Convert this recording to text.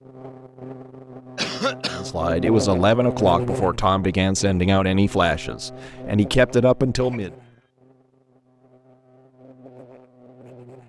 Slide. It was 11 o'clock before Tom began sending out any flashes, and he kept it up until midnight.